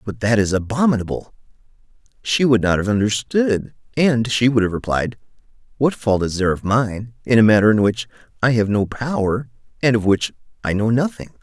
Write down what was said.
but that is abominable." She would not have understood, and she would have replied, "What fault is there of mine in a matter in which I have no power and of which I know nothing?"